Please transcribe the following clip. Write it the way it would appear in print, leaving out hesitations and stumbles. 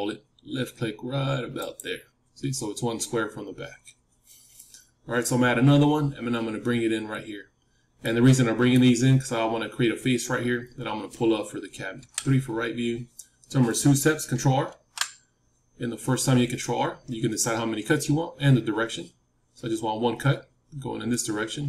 left click right about there. See, so it's 1 square from the back. All right, so I'm at another one, and then I'm going to bring it in right here. And the reason I'm bringing these in because I want to create a face right here that I'm going to pull up for the cabinet. 3 for right view. So remember 2 steps, Control R. And the first time you Control R, you can decide how many cuts you want and the direction. So I just want 1 cut going in this direction.